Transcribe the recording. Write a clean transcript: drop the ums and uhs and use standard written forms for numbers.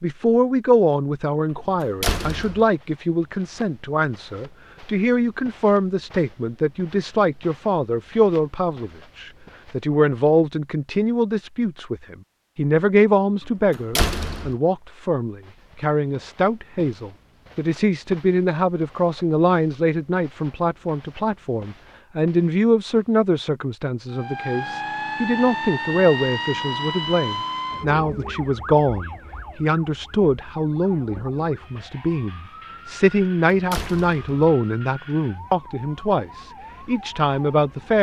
Before we go on with our inquiry, I should like, if you will consent to answer, to hear you confirm the statement that you disliked your father, Fyodor Pavlovich, that you were involved in continual disputes with him. He never gave alms to beggars, and walked firmly, carrying a stout hazel. The deceased had been in the habit of crossing the lines late at night from platform to platform, and in view of certain other circumstances of the case, he did not think the railway officials were to blame. Now that she was gone, he understood how lonely her life must have been, sitting night after night alone in that room. Talked to him twice, each time about the fair